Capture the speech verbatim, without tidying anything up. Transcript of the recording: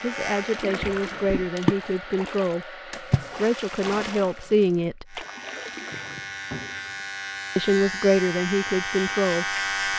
His agitation was greater than he could control. Rachel could not help seeing it. His agitation was greater than he could control.